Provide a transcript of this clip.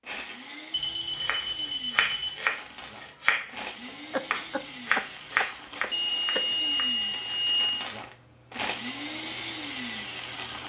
(no speech)